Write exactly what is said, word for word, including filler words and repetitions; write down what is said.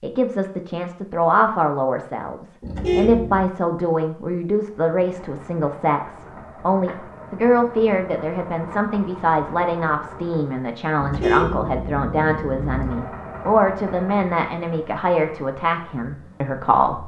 It gives us the chance to throw off our lower selves, and if by so doing we reduce the race to a single sex. Only, the girl feared that there had been something besides letting off steam in the challenge her uncle had thrown down to his enemy, or to the men that enemy could hire to attack him, her call.